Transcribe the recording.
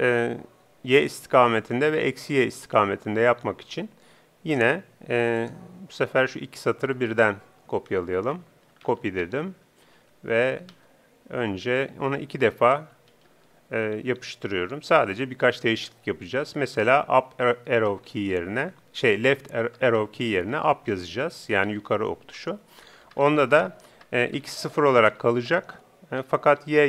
y istikametinde ve eksi y istikametinde yapmak için yine bu sefer şu iki satırı birden kopyalayalım. Copy dedim ve önce ona 2 defa yapıştırıyorum. Sadece birkaç değişiklik yapacağız. Mesela up arrow key yerine left arrow key yerine up yazacağız. Yani yukarı ok tuşu. Onda da x 0 olarak kalacak. Fakat y